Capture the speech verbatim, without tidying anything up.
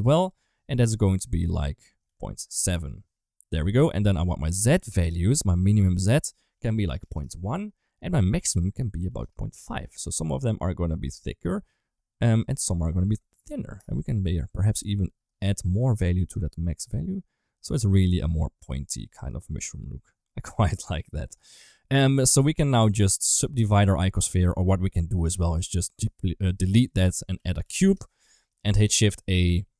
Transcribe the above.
well, and that's going to be like zero point seven. There we go. And then I want my Z values, my minimum Z can be like zero point one, and my maximum can be about zero point five. So some of them are going to be thicker, um, and some are going to be thinner. And we can be, perhaps even add more value to that max value. So it's really a more pointy kind of mushroom look. I quite like that. Um, so we can now just subdivide our icosphere, or what we can do as well is just de uh, delete that and add a cube and hit Shift A